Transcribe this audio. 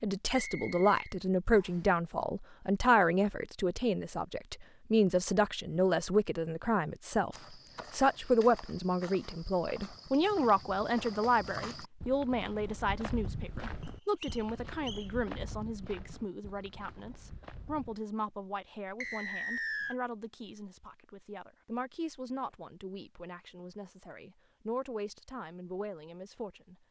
A detestable delight at an approaching downfall, untiring efforts to attain this object, means of seduction no less wicked than the crime itself. Such were the weapons Marguerite employed. When young Rockwell entered the library, the old man laid aside his newspaper, looked at him with a kindly grimness on his big, smooth, ruddy countenance, rumpled his mop of white hair with one hand, and rattled the keys in his pocket with the other. The Marquise was not one to weep when action was necessary, nor to waste time in bewailing a misfortune,